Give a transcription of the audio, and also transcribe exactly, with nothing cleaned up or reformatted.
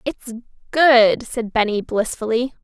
"It's good," said Benny blissfully.